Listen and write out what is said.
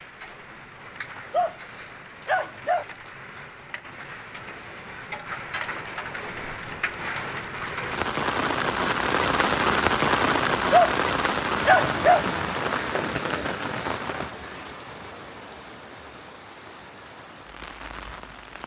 (no speech)